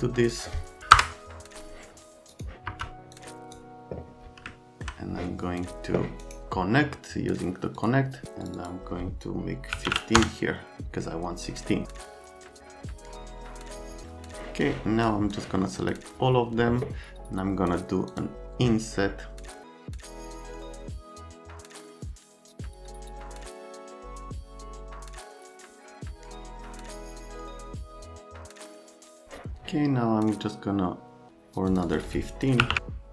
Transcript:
to this. And I'm going to connect using the connect, and I'm going to make 15 here because I want 16. Okay, now I'm just gonna select all of them and I'm gonna do an inset. Okay, now I'm just gonna for another 15.